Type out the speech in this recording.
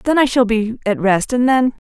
Then I shall be at rest, and then